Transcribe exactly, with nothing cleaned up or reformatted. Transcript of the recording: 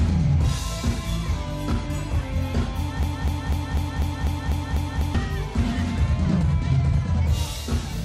(no speech)